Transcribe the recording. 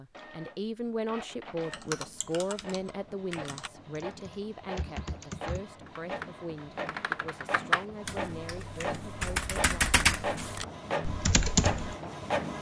and even went on shipboard with a score of men at the windlass, ready to heave anchor at the first breath of wind. It was as strong as when Mary first proposed her flight.